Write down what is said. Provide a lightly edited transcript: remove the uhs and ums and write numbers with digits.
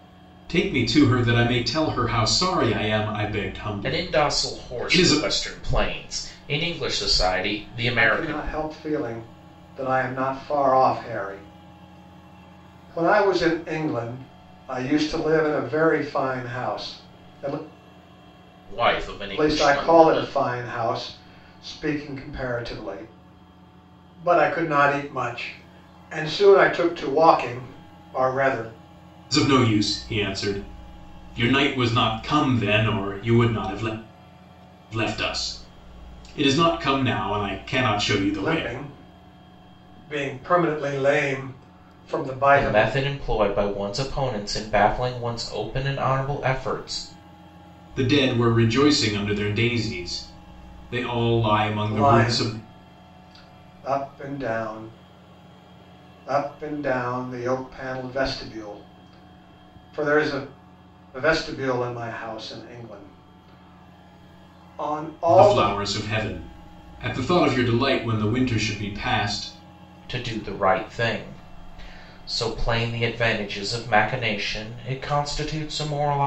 Take me to her that I may tell her how sorry I am, I begged humbly. An indocile horse in the Western Plains. In English society, the American. I cannot help feeling that I am not far off Harry. When I was in England, I used to live in a very fine house. Wife of an English. At least I call it a fine house, speaking comparatively. But I could not eat much, and soon I took to walking, or rather... It's of no use, he answered. Your night was not come then, or you would not have left us. It is not come now, and I cannot show you the way. Being permanently lame from the bite of... The method employed by one's opponents in baffling one's open and honorable efforts. The dead were rejoicing under their daisies. They all lie among the roots of... Up and down the oak-paneled vestibule. For there is a vestibule in my house in England. On all the flowers of heaven. At the thought of your delight when the winter should be past. To do the right thing. So plain the advantages of machination, it constitutes a moral